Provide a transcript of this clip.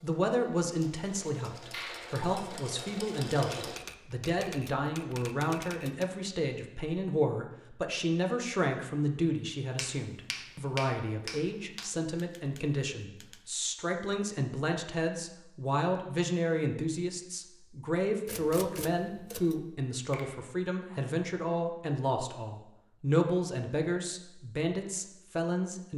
The weather was intensely hot. Her health was feeble and delicate. The dead and dying were around her in every stage of pain and horror, but she never shrank from the duty she had assumed. Variety of age, sentiment, and condition. Striplings and blanched heads, wild, visionary enthusiasts, grave, heroic men who, in the struggle for freedom, had ventured all and lost all. Nobles and beggars, bandits, felons, and